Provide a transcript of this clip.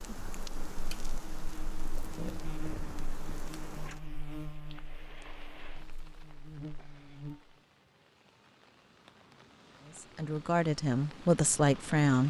And regarded him with a slight frown.